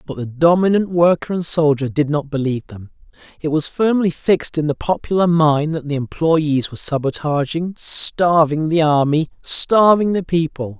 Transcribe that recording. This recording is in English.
But the dominant worker and soldier did not believe them. It was firmly fixed in the popular mind that the employees were sabotaging, starving the army, starving the people.